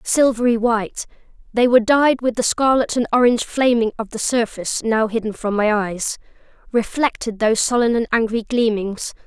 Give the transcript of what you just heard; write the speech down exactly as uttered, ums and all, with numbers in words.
silvery white. They were dyed with the scarlet and orange flaming of the surface, now hidden from my eyes, reflected those sullen and angry gleamings,